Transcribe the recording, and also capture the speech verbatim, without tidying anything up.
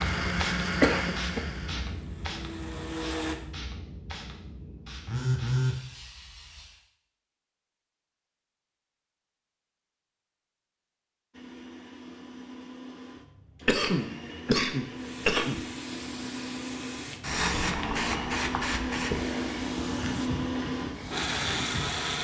(no speech)